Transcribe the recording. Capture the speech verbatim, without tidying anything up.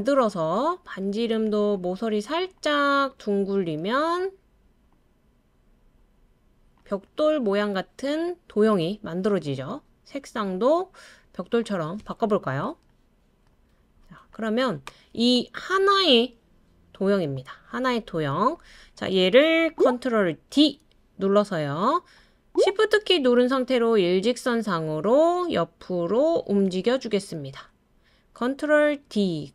만들어서 반지름도 모서리 살짝 둥글리면 벽돌 모양 같은 도형이 만들어지죠. 색상도 벽돌처럼 바꿔볼까요? 자, 그러면 이 하나의 도형입니다. 하나의 도형. 자, 얘를 컨트롤 디 눌러서요. 시프트 키 누른 상태로 일직선상으로 옆으로 움직여 주겠습니다. 컨트롤 디,